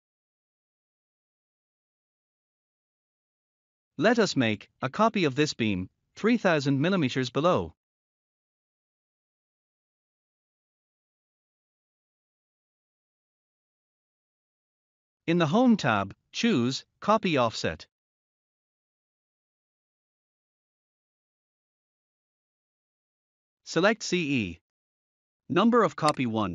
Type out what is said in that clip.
Let us make a copy of this beam, 3000 mm below. In the Home tab, choose Copy Offset. Select CE. Number of copy 1.